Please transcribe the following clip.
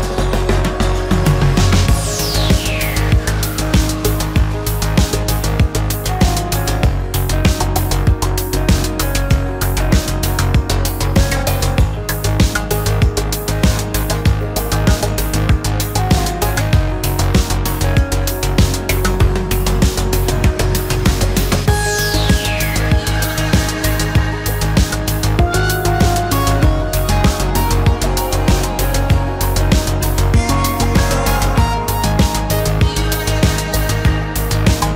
(no speech)